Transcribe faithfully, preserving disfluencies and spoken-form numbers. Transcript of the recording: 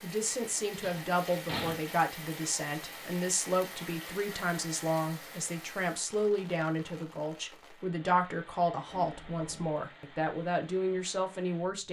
The distance seemed to have doubled before they got to the descent, and this slope to be three times as long as they tramped slowly down into the gulch, where the doctor called a halt once more. Like that without doing yourself any worse